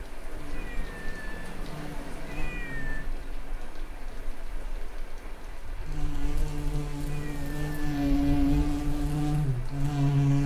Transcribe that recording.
(no speech)